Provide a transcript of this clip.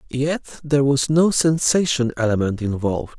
Yet there was no sensation element involved.